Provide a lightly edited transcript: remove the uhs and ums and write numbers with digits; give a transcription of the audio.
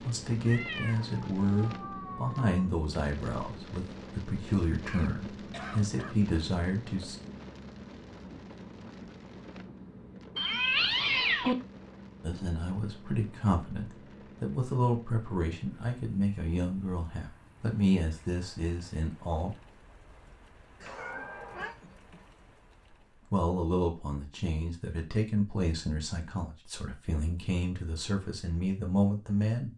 Once they get, as it were, behind those eyebrows with the peculiar turn, as if he desired to... Then I was pretty confident that with a little preparation I could make a young girl happy. Let me, as this is in all, well, a little upon the change that had taken place in her psychology. Sort of feeling came to the surface in me the moment the man